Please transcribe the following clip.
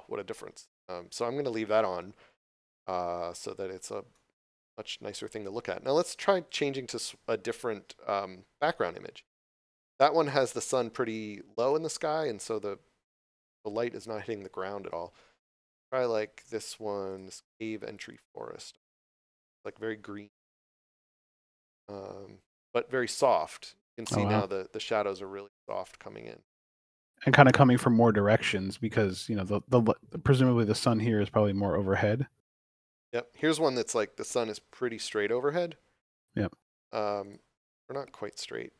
what a difference. So I'm going to leave that on so that it's a much nicer thing to look at. Now let's try changing to a different background image. That one has the sun pretty low in the sky, and so the light is not hitting the ground at all. Try like this one, this cave entry forest. Like very green, but very soft. You can see now the shadows are really soft coming in. And kind of coming from more directions because, you know, presumably the sun here is probably more overhead. Yep. Here's one that's like the sun is pretty straight overhead. Yep. Or not quite straight.